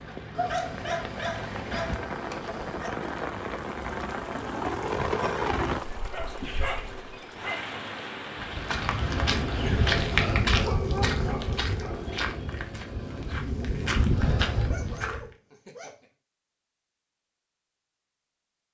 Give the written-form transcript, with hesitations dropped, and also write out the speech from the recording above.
(no speech)